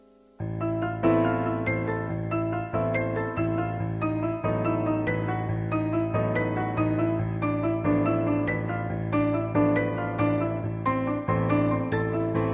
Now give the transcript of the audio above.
(no speech)